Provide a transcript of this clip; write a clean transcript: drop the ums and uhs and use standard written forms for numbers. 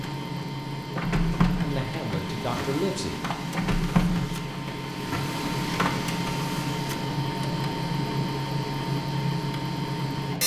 And the hamlet Dr. Livesey.